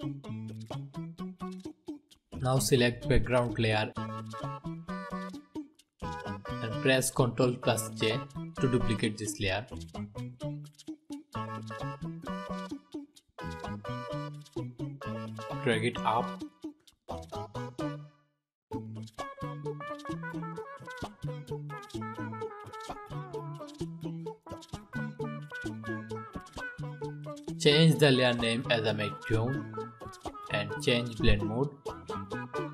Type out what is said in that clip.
Now select background layer and press Ctrl+J to duplicate this layer. Drag it up. Change the layer name as a matte tone and change blend mode.